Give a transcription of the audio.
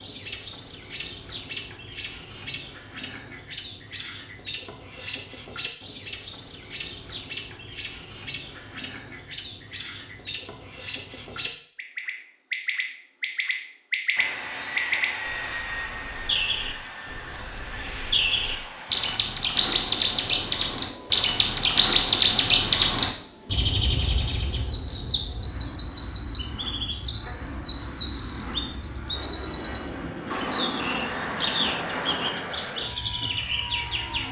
(no speech)